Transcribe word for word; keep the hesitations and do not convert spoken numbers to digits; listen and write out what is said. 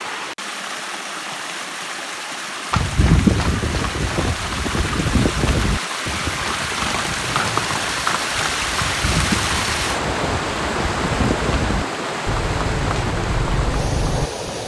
(no speech)